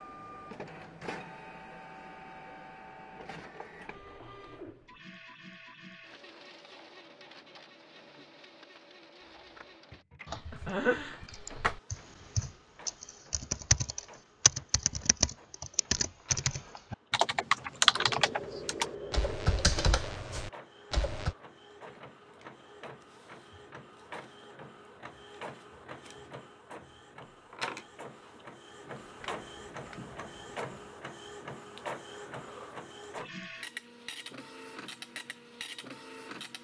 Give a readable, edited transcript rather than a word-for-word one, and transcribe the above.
(no speech)